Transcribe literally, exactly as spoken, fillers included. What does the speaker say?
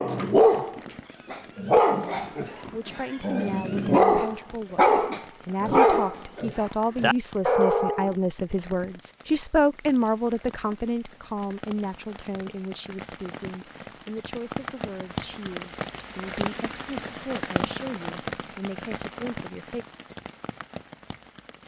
which frightened him now with an uncomfortable look. And as he talked, he felt all the uselessness and idleness of his words. She spoke and marveled at the confident, calm, and natural tone in which she was speaking, and the choice of the words she used. It would be an excellent sport, I assure you, when they catch a glimpse of your pig.